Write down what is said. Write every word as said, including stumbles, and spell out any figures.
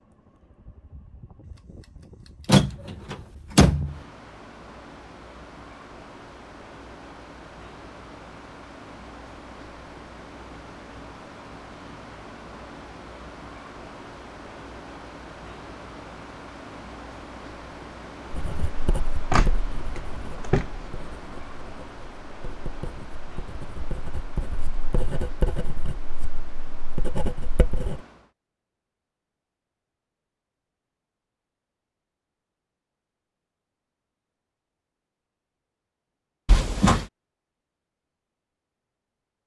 (no speech)